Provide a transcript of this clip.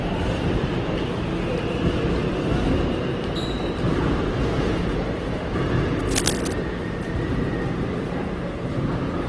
(no speech)